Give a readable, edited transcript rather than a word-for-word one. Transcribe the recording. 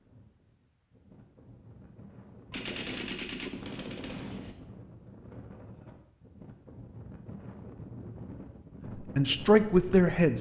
and strike with their heads